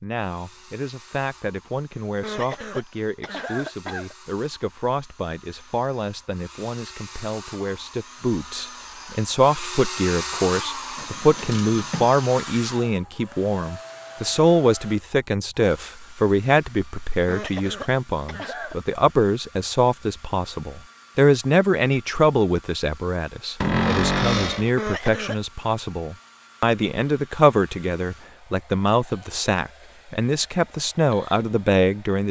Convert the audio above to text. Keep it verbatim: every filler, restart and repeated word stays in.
Now, it is a fact that if one can wear soft footgear exclusively, the risk of frostbite is far less than if one is compelled to wear stiff boots. In soft footgear, of course, the foot can move far more easily and keep warm. The sole was to be thick and stiff, for we had to be prepared to use crampons, but the uppers as soft as possible. There is never any trouble with this apparatus. It has come as near perfection as possible. Tie the end of the cover together like the mouth of the sack, and this kept the snow out of the bag during the